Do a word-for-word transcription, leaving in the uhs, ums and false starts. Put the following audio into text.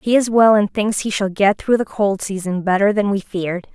He is well and thinks he shall get through the cold season better than we feared.